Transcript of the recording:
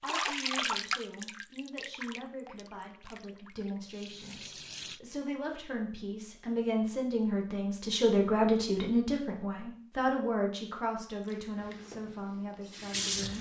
I agree with her too, knew that she never could abide public demonstrations. So they left her in peace and began sending her things to show their gratitude in a different way. Without a word she crossed over to an old sofa on the other side of the room